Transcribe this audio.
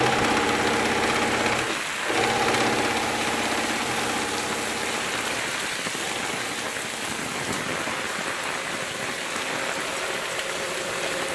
(no speech)